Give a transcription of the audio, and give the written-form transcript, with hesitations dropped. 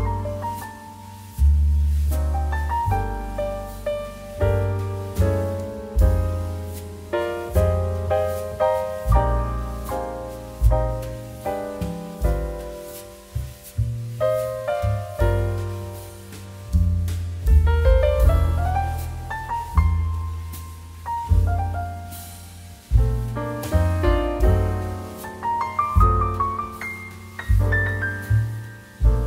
(no speech)